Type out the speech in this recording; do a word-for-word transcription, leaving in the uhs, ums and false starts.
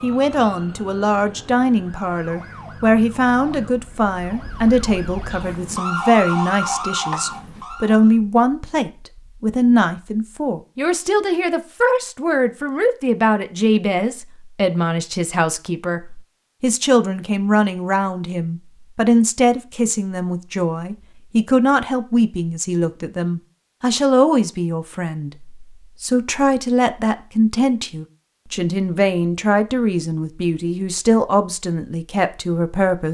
He went on to a large dining parlour, where he found a good fire and a table covered with some very nice dishes, but only one plate with a knife and fork. "You're still to hear the first word from Ruthie about it, Jabez," admonished his housekeeper. His children came running round him, but instead of kissing them with joy, he could not help weeping as he looked at them. "I shall always be your friend, so try to let that content you." And in vain tried to reason with Beauty, who still obstinately kept to her purpose.